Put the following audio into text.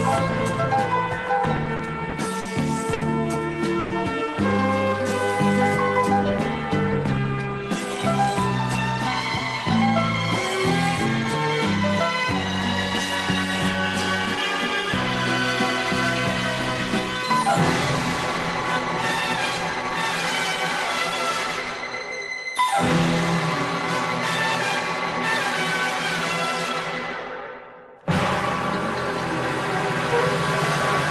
(no speech)